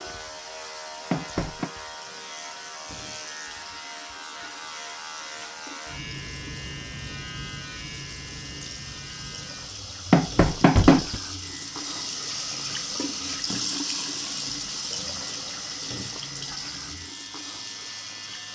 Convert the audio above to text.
(no speech)